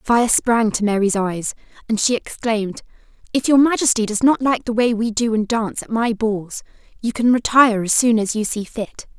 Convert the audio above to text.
Fire sprang to Mary's eyes, and she exclaimed, "If your Majesty does not like the way we do and dance at my balls, you can retire as soon as you see fit."